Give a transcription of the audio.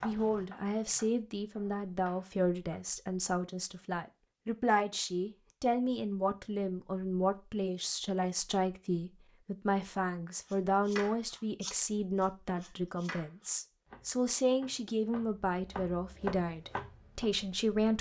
Behold, I have saved thee from that thou fearedest and soughtest to fly. Replied she, Tell me in what limb or in what place shall I strike thee with my fangs, for thou knowest we exceed not that recompense. So saying, she gave him a bite whereof he died. She ran